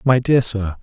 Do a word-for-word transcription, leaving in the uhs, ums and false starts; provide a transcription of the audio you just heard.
My dear sir,